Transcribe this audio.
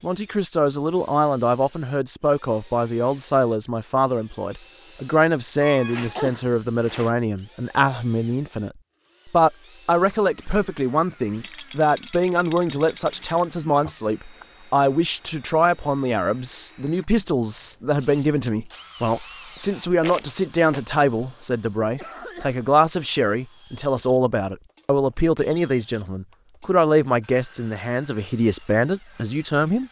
Monte Cristo is a little island I've often heard spoke of by the old sailors my father employed, a grain of sand in the centre of the Mediterranean, an atom in the infinite. But I recollect perfectly one thing, that being unwilling to let such talents as mine sleep, I wished to try upon the Arabs the new pistols that had been given to me. Well, since we are not to sit down to table, said Debray, take a glass of sherry and tell us all about it. I will appeal to any of these gentlemen. Could I leave my guests in the hands of a hideous bandit, as you term him?